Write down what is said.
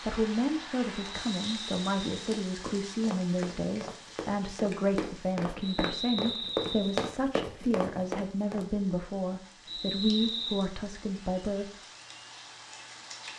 But when men heard of his coming, so mighty a city was Clusium in those days, and so great the fame of King Parsemi, there was such fear as had never been before, that we, who are Tuscans by birth,